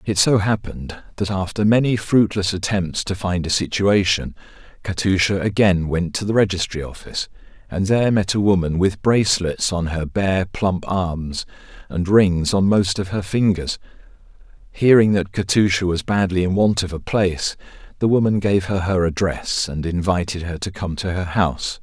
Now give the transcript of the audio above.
It so happened that after many fruitless attempts to find a situation, Katusha again went to the registry office, and there met a woman with bracelets on her bare, plump arms and rings on most of her fingers. Hearing that Katusha was badly in want of a place, the woman gave her address and invited her to come to her house.